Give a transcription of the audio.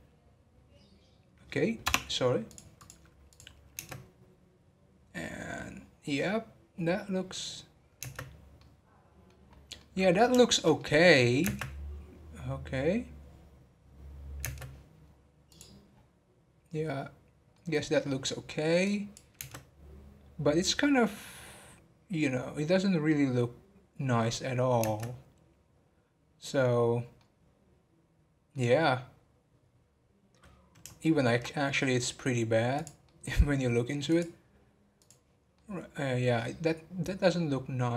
Okay, sorry. And yep, that looks, yeah, that looks okay. Okay. Yeah, guess that looks okay. But it's kind of, you know, it doesn't really look nice at all. So yeah, even like actually it's pretty bad when you look into it. Yeah, that doesn't look nice.